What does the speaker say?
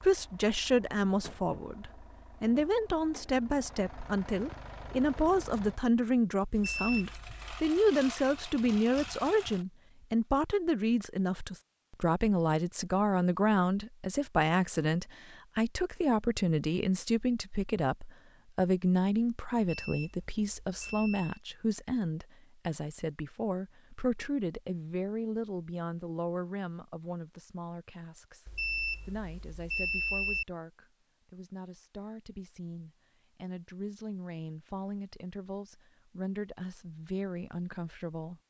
Chris gestured Amos forward, and they went on step by step until, in a pause of the thundering dropping sound, they knew themselves to be near its origin and parted the reeds enough to. Dropping a lighted cigar on the ground, as if by accident, I took the opportunity, in stooping to pick it up, of igniting privately the piece of slow match whose end, as I said before, protruded a very little beyond the lower rim of one of the smaller casks. The night, as I said before, was dark. There was not a star to be seen, and a drizzling rain, falling at intervals, rendered us very uncomfortable.